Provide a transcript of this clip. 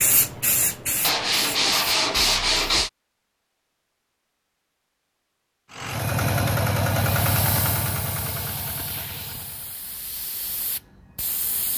(no speech)